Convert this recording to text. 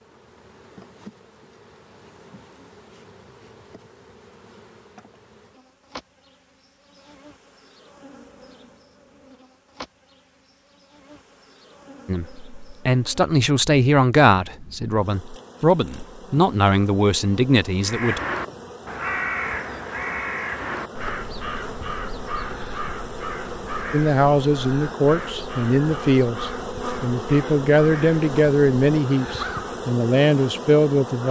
"And Stuteley shall stay here on guard," said Robin. Robin, not knowing the worse indignities that would... in the houses, in the courts, and in the fields. And the people gathered them together in many heaps, and the land was filled with the